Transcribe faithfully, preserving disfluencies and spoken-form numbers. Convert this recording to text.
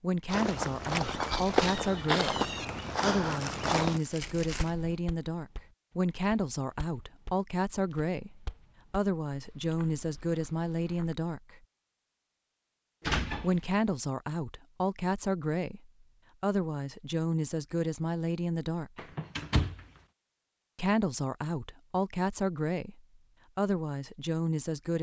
When candles are out, all cats are grey. Otherwise, Jane is as good as my lady in the dark. When candles are out, all cats are grey. Otherwise, Joan is as good as my lady in the dark. When candles are out, all cats are grey. Otherwise, Joan is as good as my lady in the dark. Candles are out, all cats are grey. Otherwise, Joan is as good